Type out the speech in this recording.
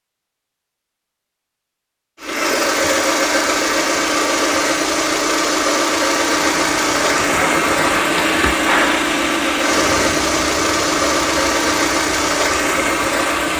(no speech)